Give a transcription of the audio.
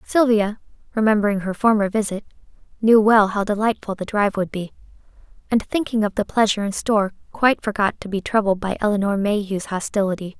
Sylvia, remembering her former visit, knew well how delightful the drive would be, and thinking of the pleasure in store, quite forgot to be troubled by Eleanor Mayhew's hostility.